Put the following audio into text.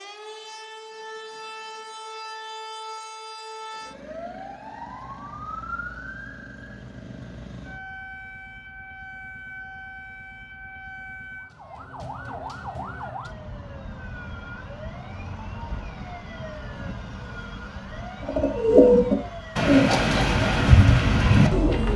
(no speech)